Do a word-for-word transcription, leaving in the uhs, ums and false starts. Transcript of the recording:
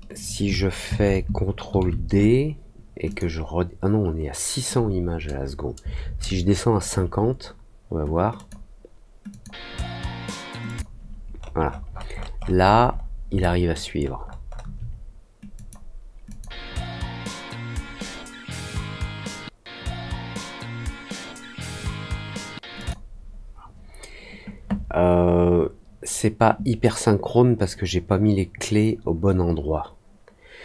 si je fais contrôle D et que je red... ah non, on est à six cents images à la seconde. Si je descends à cinquante, on va voir. Voilà. Là, il arrive à suivre. Euh, c'est pas hyper synchrone parce que j'ai pas mis les clés au bon endroit.